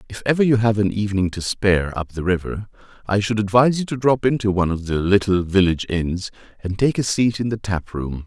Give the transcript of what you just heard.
If ever you have an evening to spare up the river, I should advise you to drop into one of the little village inns and take a seat in the tap room.